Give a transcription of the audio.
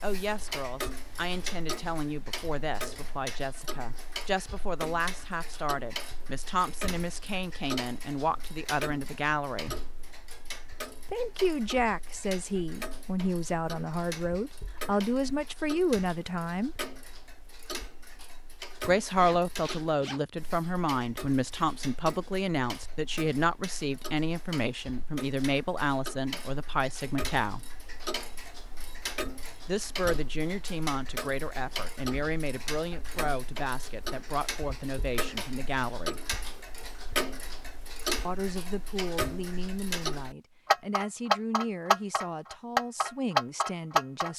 "Oh yes, girls, I intended telling you before this," replied Jessica. Just before the last half started, Miss Thompson and Miss Kane came in and walked to the other end of the gallery. "Thank you, Jack," says he, when he was out on the hard road. "I'll do as much for you another time." Grace Harlow felt a load lifted from her mind when Miss Thompson publicly announced that she had not received any information from either Mabel Allison or the Pi Sigma Tau. This spurred the junior team on to greater effort, and Miriam made a brilliant throw to basket that brought forth an ovation from the gallery. Waters of the pool gleaming in the moonlight, and as he drew near, he saw a tall swing standing just